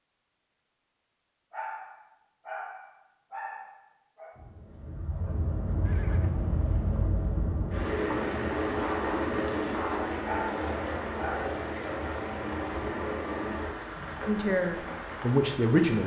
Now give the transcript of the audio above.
From which the original